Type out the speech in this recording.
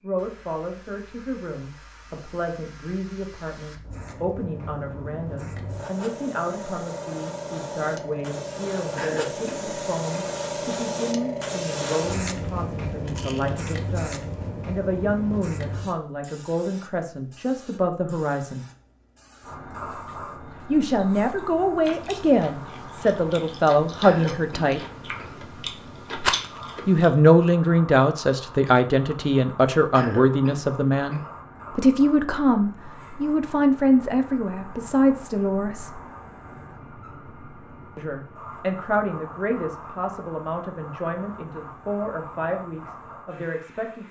Rose followed her to her room, a pleasant, breezy apartment, opening on a veranda, and looking out upon the sea, whose dark waves, here and there tipped with foam, could be dimly seen rolling and tossing beneath the light of the stars, and of a young moon that hung like a golden crescent just above the horizon. "You shall never go away again," said the little fellow, hugging her tight. "You have no lingering doubts as to the identity and utter unworthiness of the man?" "But if you would come, you would find friends everywhere, besides Dolores." And crowding the greatest possible amount of enjoyment into the 4 or 5 weeks of their expected